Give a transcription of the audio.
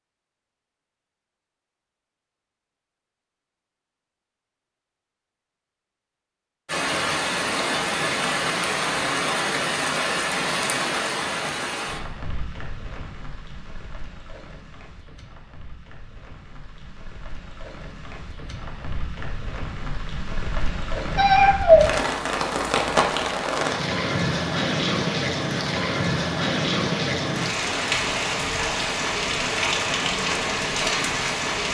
(no speech)